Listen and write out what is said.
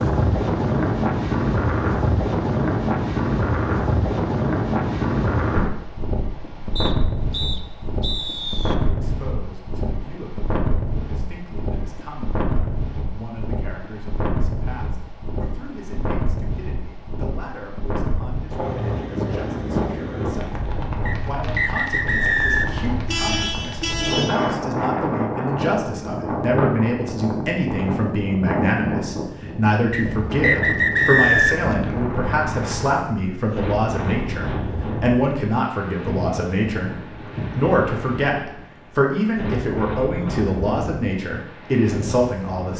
Justice of it, never been able to do anything from being magnanimous, neither to forgive, for my assailant would perhaps have slapped me from the laws of nature, and one cannot forgive the laws of nature, nor to forget, for even if it were owing to the laws of nature, it is insulting all the